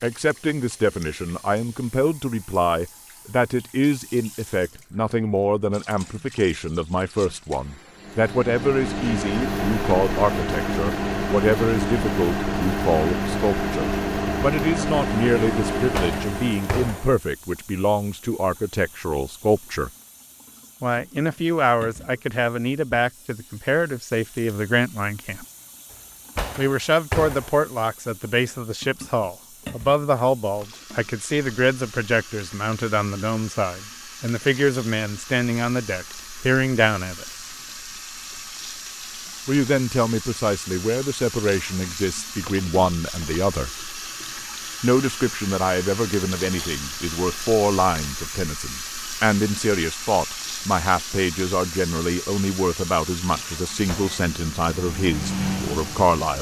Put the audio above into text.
Accepting this definition, I am compelled to reply that it is in effect nothing more than an amplification of my first one. That whatever is easy you call architecture, whatever is difficult you call sculpture. But it is not merely this privilege of being imperfect which belongs to architectural sculpture. Why, in a few hours I could have Anita back to the comparative safety of the Grantline camp. We were shoved toward the port locks at the base of the ship's hull. Above the hull bulge, I could see the grids of projectors mounted on the dome side, and the figures of men standing on the deck, peering down at us. Will you then tell me precisely where the separation exists between one and the other? No description that I have ever given of anything is worth 4 lines of Tennyson, and in serious thought, my half-pages are generally only worth about as much as a single sentence either of his or of Carlyle.